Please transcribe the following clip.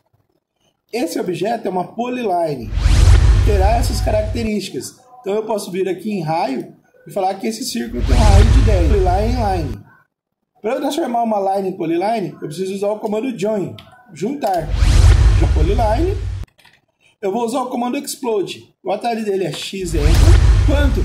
Esse objeto é uma polyline, terá essas características. Então eu posso vir aqui em raio e falar que esse círculo tem um raio de 10, polyline em line. Para eu transformar uma line em polyline, eu preciso usar o comando join, juntar. Polyline, eu vou usar o comando explode. O atalho dele é x, quanto